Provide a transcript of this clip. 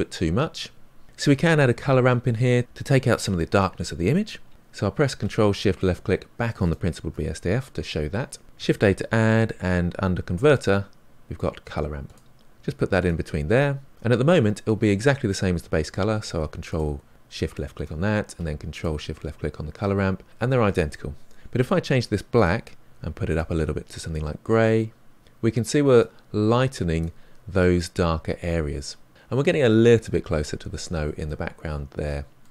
bit too much. So we can add a color ramp in here to take out some of the darkness of the image. So I'll press Ctrl Shift left click back on the principled BSDF to show that. Shift A to add, and under converter we've got color ramp. Just put that in between there, and at the moment it'll be exactly the same as the base color, so I'll Ctrl Shift left click on that and then Ctrl Shift left click on the color ramp, and they're identical. But if I change this black and put it up a little bit to something like grey, we can see we're lightening those darker areas, and we're getting a little bit closer to the snow in the background there.